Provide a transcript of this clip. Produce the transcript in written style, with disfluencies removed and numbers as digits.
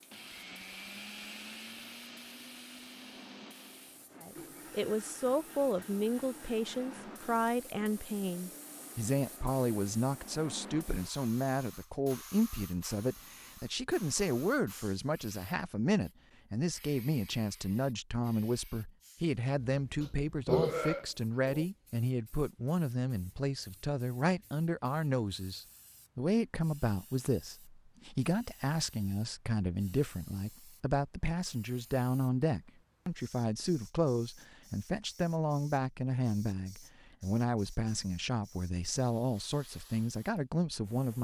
It was so full of mingled patience, pride, and pain. His Aunt Polly was knocked so stupid and so mad at the cold impudence of it that she couldn't say a word for as much as a half a minute, and this gave me a chance to nudge Tom and whisper. He had had them 2 papers all fixed and ready, and he had put one of them in place of t'other right under our noses. The way it come about was this. He got to asking us, kind of indifferent-like, about the passengers down on deck. Countrified suit of clothes, and fetched them along back in a handbag. And when I was passing a shop where they sell all sorts of things, I got a glimpse of one of my